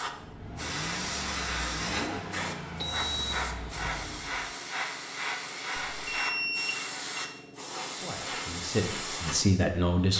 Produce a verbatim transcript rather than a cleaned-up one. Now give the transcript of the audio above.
Sit and see that no dis